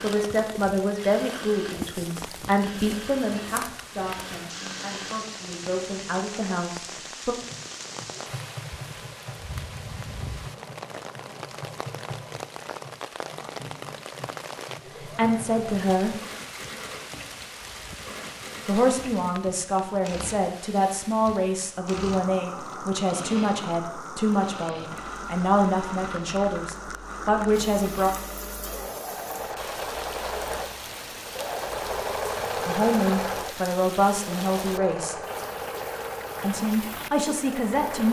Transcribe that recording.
So the stepmother was very cruel to the twins, and beat them and half starved them, and constantly drove them out of the house. And said to her, the horseman longed, as Scofrere had said, to that small race of the Douarnais, which has too much head, too much belly, and not enough neck and shoulders, but which has a broad homely, but a robust and healthy race. And soon I shall see Cosette tomorrow.